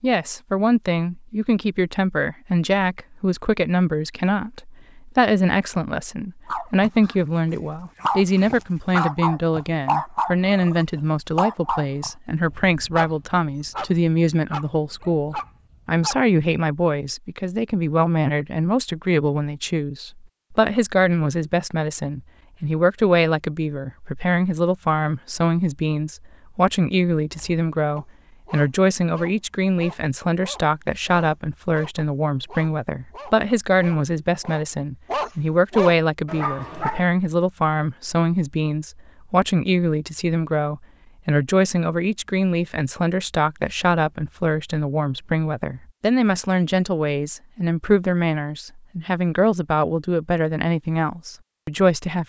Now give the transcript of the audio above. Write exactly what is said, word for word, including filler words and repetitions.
Yes, for one thing, you can keep your temper, and Jack, who is quick at numbers, cannot. That is an excellent lesson, and I think you have learned it well. Daisy never complained of being dull again, for Nan invented the most delightful plays, and her pranks rivaled Tommy's, to the amusement of the whole school. I'm sorry you hate my boys, because they can be well-mannered and most agreeable when they choose. But his garden was his best medicine, and he worked away like a beaver, preparing his little farm, sowing his beans, watching eagerly to see them grow, and rejoicing over each green leaf and slender stalk that shot up and flourished in the warm spring weather. But his garden was his best medicine, and he worked away like a beaver, preparing his little farm, sowing his beans, watching eagerly to see them grow, and rejoicing over each green leaf and slender stalk that shot up and flourished in the warm spring weather. Then they must learn gentle ways, and improve their manners, and having girls about will do it better than anything else. Rejoice to have